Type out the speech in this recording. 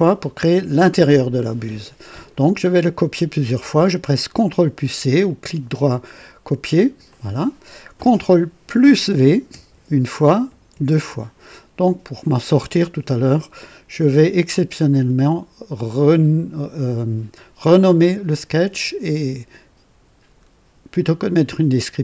fois pour créer l'intérieur de la buse. Donc je vais le copier plusieurs fois, je presse CTRL plus C ou clic droit copier, voilà. CTRL plus V, une fois, deux fois. Donc pour m'en sortir tout à l'heure, je vais exceptionnellement renommer le sketch et plutôt que de mettre une description,